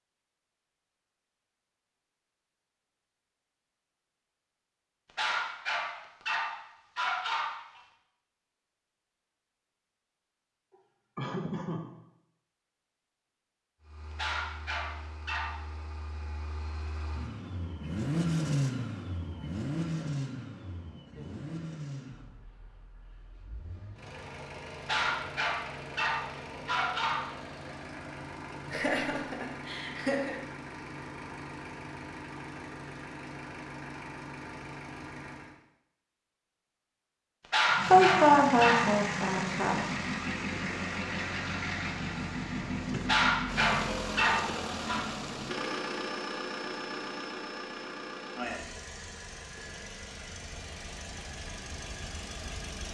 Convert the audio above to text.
Ha ha ha ha ha ha.